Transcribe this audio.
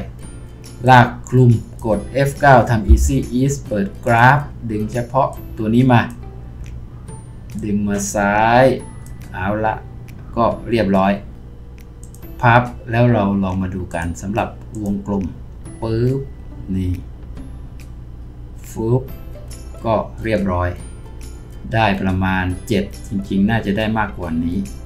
ลากคลุมกด F9 ทำ Easy Ease เปิดกราฟดึงเฉพาะตัวนี้มาดึงมาซ้ายเอาละก็เรียบร้อยพับแล้วเราลองมาดูกันสำหรับวงกลมปึ๊บนี่ฟุบก็เรียบร้อยได้ประมาณ7จริงๆน่าจะได้มากกว่านี้